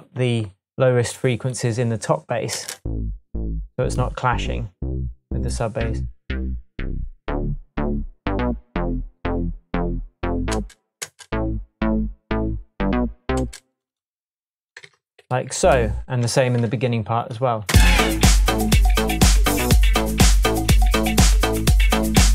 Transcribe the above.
the lowest frequencies in the top bass, so it's not clashing with the sub bass. Like so, and the same in the beginning part as well.